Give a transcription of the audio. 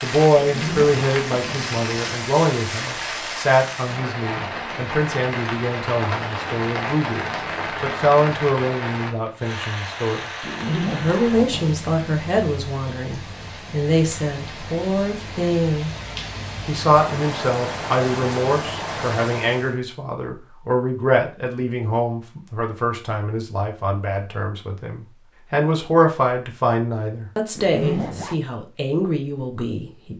The boy, curly-headed like his mother and glowing with him, sat on his knee, and Prince Andrew began telling him the story of Blue Beard, but fell into a raving without finishing the story. Her relations thought her head was wandering, and they said, "Poor thing." He sought in himself either remorse for having angered his father, or regret at leaving home for the first time in his life on bad terms with him, and was horrified to find neither. "Let's stay, see how angry you will be," he